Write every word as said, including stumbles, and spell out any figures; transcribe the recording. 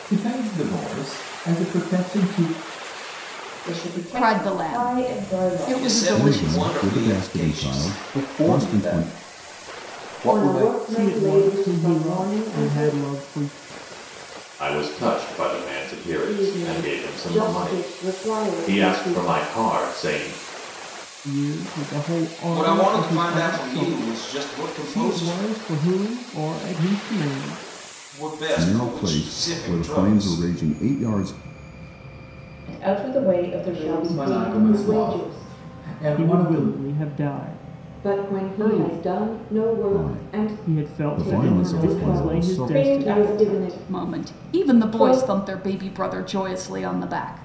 Defends divorce as a protection to... Cried the lamb. It was a delicious one. With the basket child, before them. What were they? She had loved whom he loved and had loved whom. I was touched by the man's appearance and gave him some money. He asked for my card, saying, You, with the whole what I wanted to find out from you was just what composers was for whom or at whose command. What best in a place where the flames were raging eight yards. And out of the way of the rooms came his wages. And one of them have died. But when he Early. has done no work, and he had felt the violence of his destiny. Moment, even the boys thumped their baby brother joyously on the back.